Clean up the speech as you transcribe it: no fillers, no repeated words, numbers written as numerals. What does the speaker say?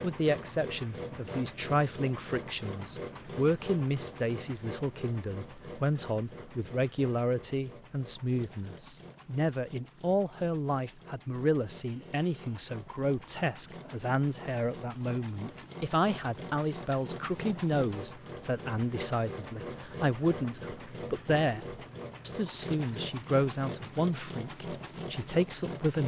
With the exception of these trifling frictions, work in Miss Stacy's little kingdom went on with regularity and smoothness. Never in all her life had Marilla seen anything so grotesque as Anne's hair at that moment. "If I had Alice Bell's crooked nose," said Anne decidedly, "I wouldn't have. But there, just as soon as she grows out of one freak, she takes up with another.